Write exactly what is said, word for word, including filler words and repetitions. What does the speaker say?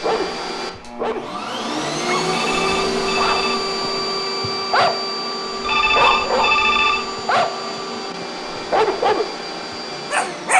(no speech)